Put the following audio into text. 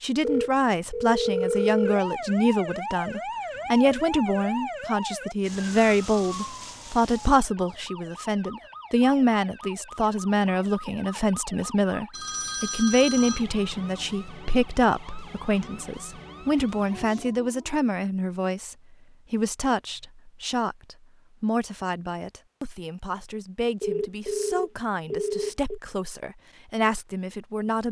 She didn't rise, blushing as a young girl at Geneva would have done, and yet Winterbourne, conscious that he had been very bold, thought it possible she was offended. The young man, at least, thought his manner of looking an offense to Miss Miller. It conveyed an imputation that she picked up acquaintances. Winterbourne fancied there was a tremor in her voice. He was touched, shocked, mortified by it. Both the impostors begged him to be so kind as to step closer, and asked him if it were not a